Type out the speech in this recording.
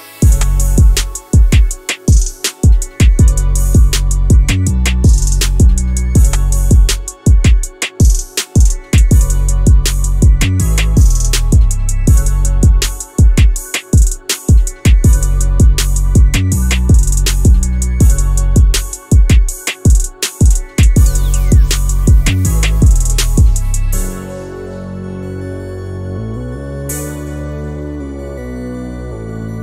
(no speech)